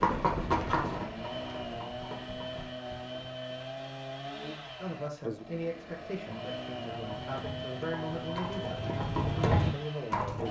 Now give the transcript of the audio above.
None of us has any expectation that things are going to happen to the very moment when we do that.